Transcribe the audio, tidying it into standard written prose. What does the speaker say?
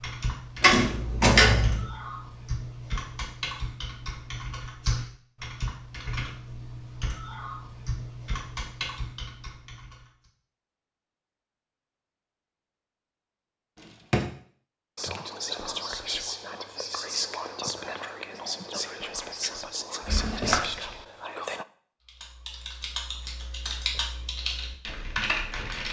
(no speech)